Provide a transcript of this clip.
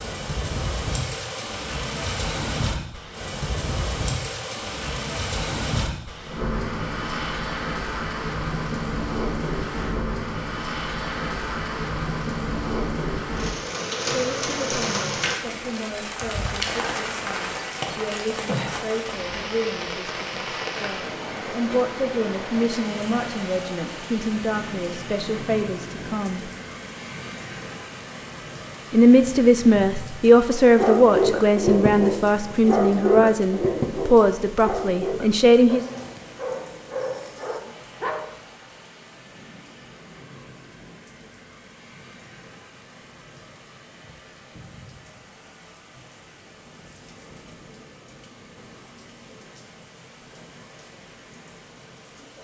Talking about yourself and take this you're looking excited, really just because embarked again a commission in a marching regiment, hinting darkly of special favours to come. In the midst of this mirth, the officer of the watch, glancing round the fast crimsoning horizon, paused abruptly, and shading his